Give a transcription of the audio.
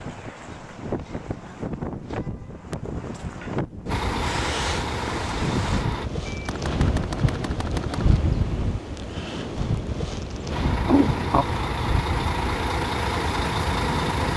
(no speech)